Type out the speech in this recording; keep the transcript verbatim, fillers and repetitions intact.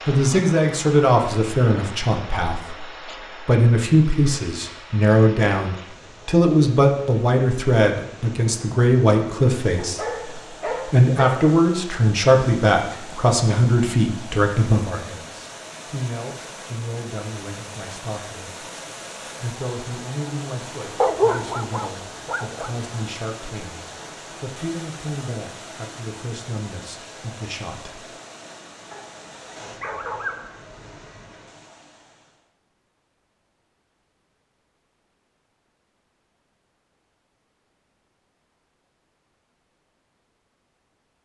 But the zigzag started off as a fair enough chalk path, but in a few paces narrowed down till it was but a wider thread against the gray-white cliff face, and afterwards turned sharply back, crossing a hundred feet direct above our heads. He knelt and rolled down the length of my stocking, and fell with me only with my foot over some metal that caused me sharp pain, but feeling came back after the first numbness of the shot.